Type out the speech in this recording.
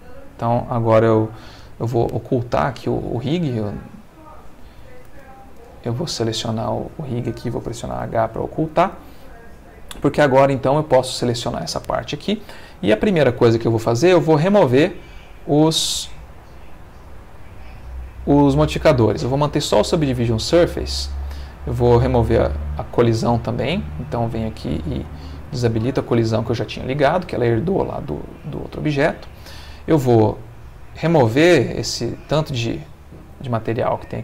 Então agora eu vou ocultar aqui o rig, eu vou selecionar o rig aqui, vou pressionar H para ocultar, porque agora então eu posso selecionar essa parte aqui, e a primeira coisa que eu vou fazer, eu vou remover os modificadores. Eu vou manter só o Subdivision Surface, eu vou remover a colisão também, então venho aqui e desabilito a colisão que eu já tinha ligado, que ela herdou lá do outro objeto. Eu vou remover esse tanto de material que tem